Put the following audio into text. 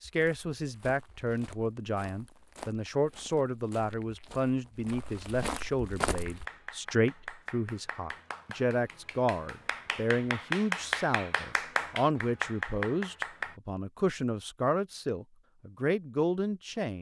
Scarce was his back turned toward the giant than the short sword of the latter was plunged beneath his left shoulder blade, straight through his heart. Jedak's guard, bearing a huge salver, on which reposed, upon a cushion of scarlet silk, a great golden chain